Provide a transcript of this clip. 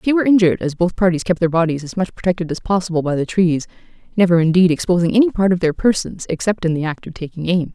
Few were injured, as both parties kept their bodies as much protected as possible by the trees, never indeed exposing any part of their persons except in the act of taking aim.